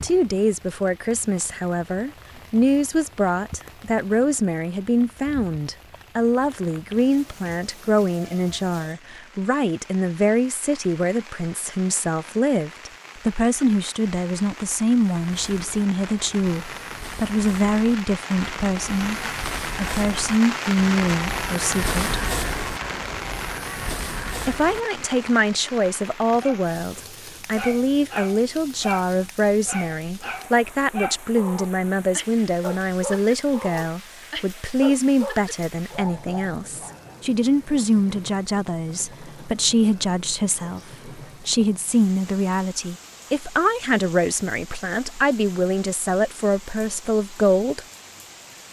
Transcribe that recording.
2 days before Christmas, however, news was brought that rosemary had been found, a lovely green plant growing in a jar, right in the very city where the prince himself lived. The person who stood there was not the same one she had seen hitherto, but was a very different person, a person who knew her secret. If I might take my choice of all the world, I believe a little jar of rosemary, like that which bloomed in my mother's window when I was a little girl, would please me better than anything else. She didn't presume to judge others, but she had judged herself. She had seen the reality. If I had a rosemary plant, I'd be willing to sell it for a purse full of gold.